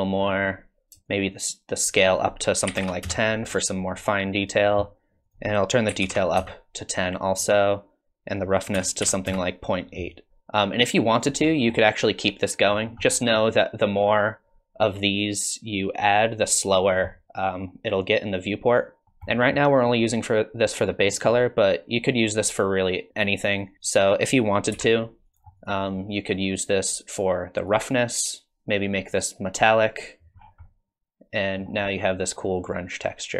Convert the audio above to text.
more, maybe the scale up to something like 10 for some more fine detail. And I'll turn the detail up to 10 also, and the roughness to something like 0.8. And if you wanted to, you could actually keep this going. Just know that the more of these you add, the slower it'll get in the viewport. And right now we're only using this for the base color, but you could use this for really anything. So if you wanted to, you could use this for the roughness, maybe make this metallic, and now you have this cool grunge texture.